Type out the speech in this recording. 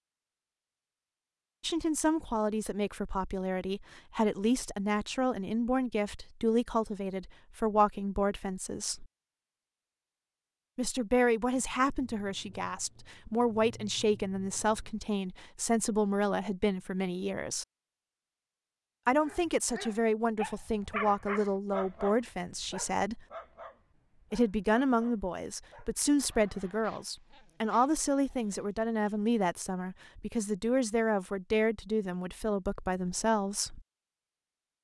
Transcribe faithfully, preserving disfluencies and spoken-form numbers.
In some qualities that make for popularity, had at least a natural and inborn gift, duly cultivated, for walking board fences. "Mister Barry, what has happened to her?" she gasped, more white and shaken than the self-contained, sensible Marilla had been for many years. "I don't think it's such a very wonderful thing to walk a little low board fence," she said. It had begun among the boys, but soon spread to the girls, and all the silly things that were done in Avonlea that summer, because the doers thereof were dared to do them, would fill a book by themselves.